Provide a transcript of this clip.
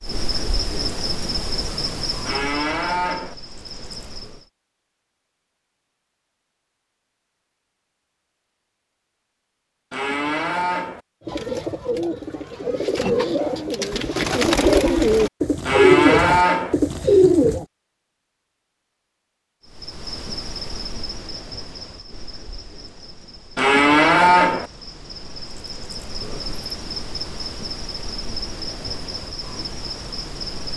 (no speech)